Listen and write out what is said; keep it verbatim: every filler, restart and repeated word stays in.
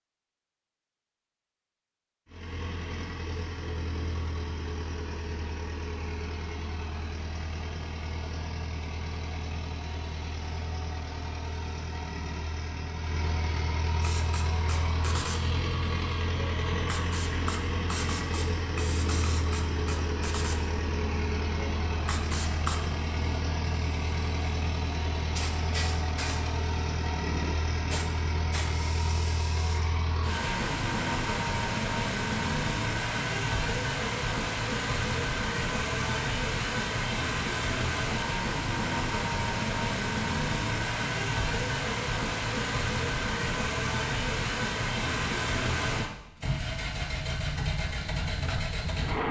(no speech)